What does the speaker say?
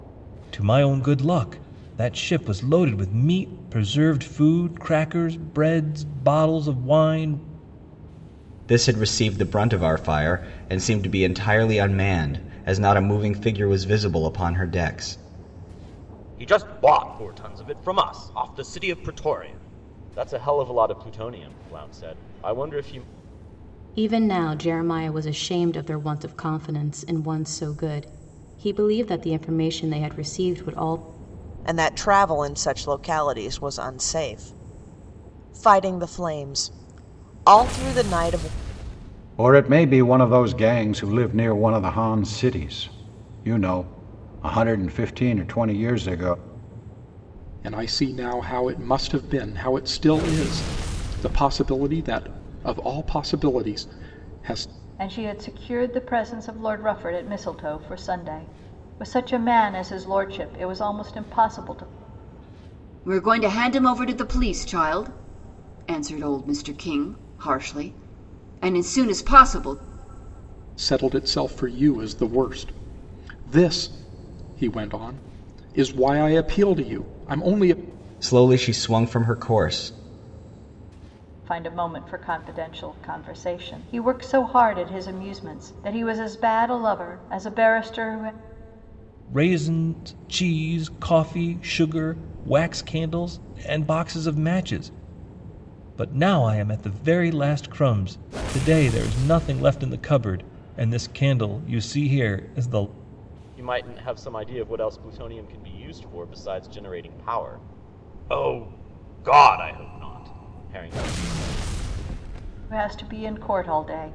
To my own good luck, that ship was loaded with meat, preserved food, crackers, breads, bottles of wine. This had received the brunt of our fire, and seemed to be entirely unmanned, as not a moving figure was visible upon her decks. He just bought 4 tons of it from us, off the city of Pretoria. That's a hell of a lot of plutonium, Blount said. I wonder if you... Even now, Jeremiah was ashamed of their want of confidence in one so good. He believed that the information they had received would all... and that travel in such localities was unsafe. Fighting the flames. All through the night of... Or it may be one of those gangs who live near one of the Han cities. You know, 115 or 20 years ago. And I see now how it must have been, how it still is. The possibility that, of all possibilities, has... And she had secured the presence of Lord Rufford at Mistletoe for Sunday. With such a man as his lordship, it was almost impossible to... We're going to hand him over to the police, child, answered old Mr. King, harshly. And as soon as possible... Settled itself for you as the worst. This, he went on, is why I appeal to you. I'm only a... Slowly she swung from her course. Find a moment for confidential conversation. He worked so hard at his amusements that he was as bad a lover as a barrister who... Raisins, cheese, coffee, sugar, wax candles, and boxes of matches. But now I am at the very last crumbs. Today there is nothing left in the cupboard, and this candle you see here is the... You mightn't have some idea of what else plutonium can be used for besides generating power. Oh, God, I hope not. Harrington. Who has to be in court all day.